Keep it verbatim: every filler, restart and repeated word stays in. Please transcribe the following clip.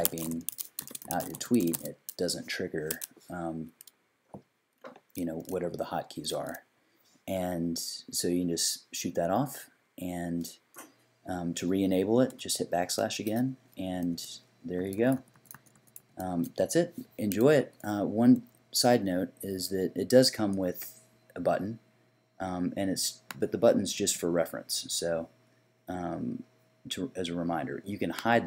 typing out your tweet, it doesn't trigger um, you know, whatever the hotkeys are. And so you can just shoot that off, and um, to re-enable it, just hit backslash again, and there you go. Um, that's it. Enjoy it. Uh, one side note is that it does come with a button, um, and it's but the button's just for reference. So um, to, as a reminder, you can hide